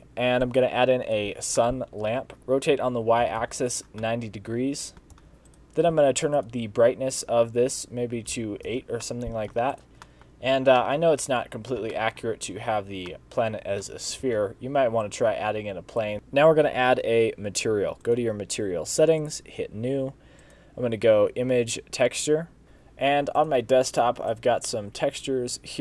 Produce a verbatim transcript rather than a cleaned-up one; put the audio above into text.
And I'm going to add in a sun lamp. Rotate on the y-axis ninety degrees. Then I'm going to turn up the brightness of this maybe to eight or something like that. And uh, I know it's not completely accurate to have the planet as a sphere. You might want to try adding in a plane. Now we're going to add a material. Go to your material settings, hit new. I'm going to go image texture. And on my desktop, I've got some textures here.